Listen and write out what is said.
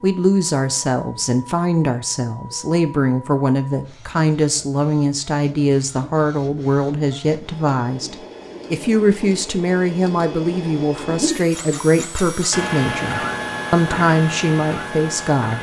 we'd lose ourselves and find ourselves laboring for one of the kindest, lovingest ideas the hard old world has yet devised. If you refuse to marry him, I believe you will frustrate a great purpose of nature. Sometimes she might face God.